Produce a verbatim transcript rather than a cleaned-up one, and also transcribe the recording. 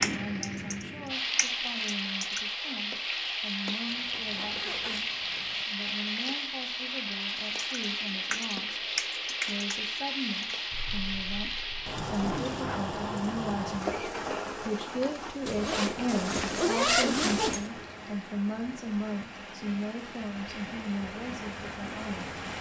Ah, mas I'm sure she's funny, you know, because come on, from the moment she was back to school. But when Mary crossed the river at sea and was lost, there was a suddenness in the event, and a difficulty in realizing it, which gave to it an air of awful mystery, and for months and months seemed no forms and human ideas could set on it.